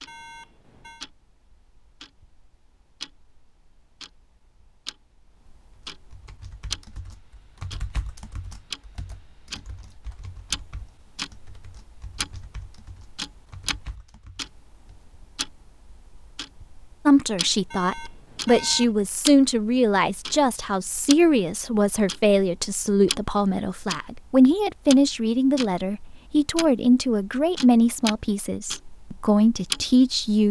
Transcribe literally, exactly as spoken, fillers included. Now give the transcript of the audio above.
Her, she thought, but she was soon to realize just how serious was her failure to salute the Palmetto flag. When he had finished reading the letter, he tore it into a great many small pieces. "I'm going to teach you